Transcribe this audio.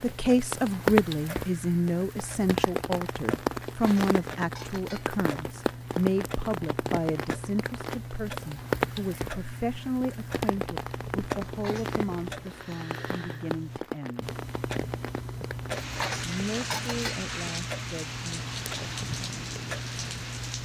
The case of Gridley is in no essential altered from one of actual occurrence, made public by a disinterested person who was professionally acquainted with the whole of the monstrous wrong from beginning to end. Mercury at last said to